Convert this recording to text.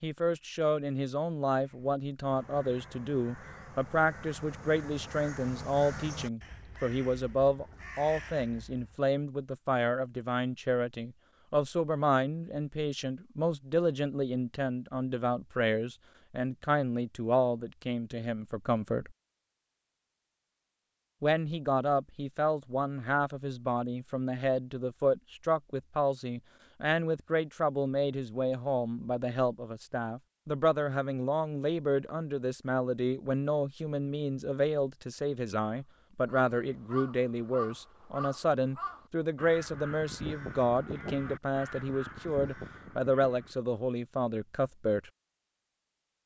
He first showed in his own life what he taught others to do, a practice which greatly strengthens all teaching, for he was above all things inflamed with the fire of divine charity, of sober mind and patient, most diligently intent on devout prayers, and kindly to all that came to him for comfort. When he got up, he felt one half of his body, from the head to the foot, struck with palsy, and with great trouble made his way home by the help of a staff, the brother having long laboured under this malady, when no human means availed to save his eye, but rather it grew daily worse. On a sudden, through the grace of the mercy of God, it came to pass that he was cured by the relics of the holy Father Cuthbert.